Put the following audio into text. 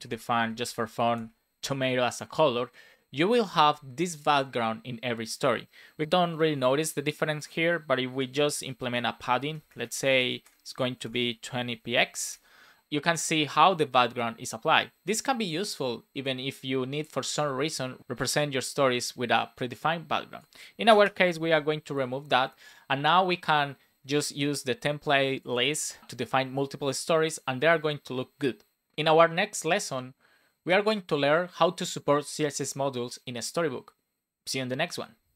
to define just for fun tomato as a color, you will have this background in every story. We don't really notice the difference here, but if we just implement a padding, let's say it's going to be 20px, you can see how the background is applied. This can be useful even if you need for some reason represent your stories with a predefined background. In our case, we are going to remove that, and now we can just use the template list to define multiple stories, and they are going to look good. In our next lesson, we are going to learn how to support CSS modules in a storybook. See you in the next one.